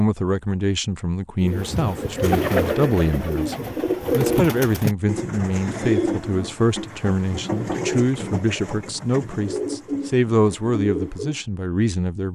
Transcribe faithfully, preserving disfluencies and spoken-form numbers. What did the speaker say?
with a recommendation from the Queen herself, which made him doubly embarrassing. But in spite of everything, Vincent remained faithful to his first determination to choose for bishoprics no priests, save those worthy of the position by reason of their